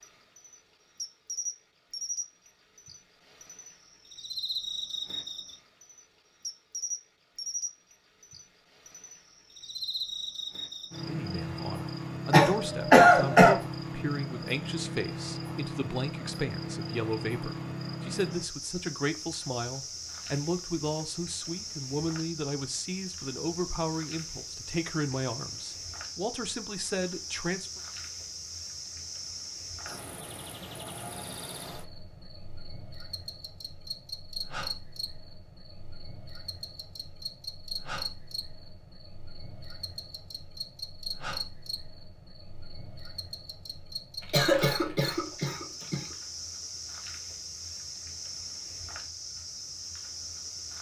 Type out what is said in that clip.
On the doorstep, I found Wolf peering with anxious face into the blank expanse of yellow vapor. She said this with such a grateful smile, and looked withal so sweet and womanly that I was seized with an overpowering impulse to take her in my arms. Walter simply said,